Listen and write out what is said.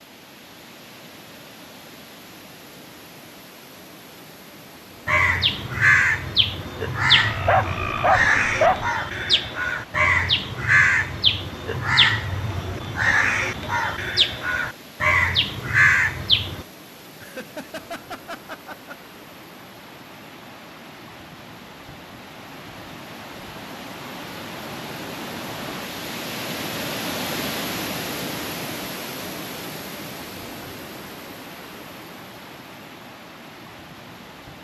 (no speech)